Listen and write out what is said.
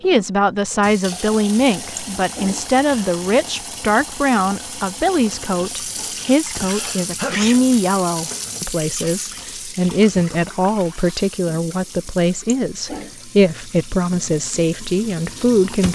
He is about the size of Billy Mink, but instead of the rich, dark brown of Billy's coat, his coat is a creamy yellow. Places, and isn't at all particular what the place is. If it promises safety and food can